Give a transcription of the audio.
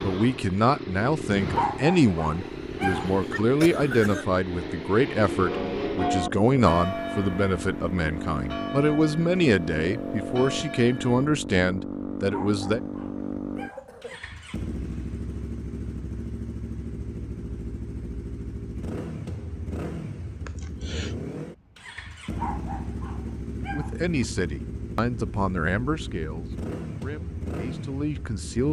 but we cannot now think of anyone who is more clearly identified with the great effort which is going on for the benefit of mankind. But it was many a day before she came to understand that it was that with any city, lines upon their amber scales, rim hastily concealed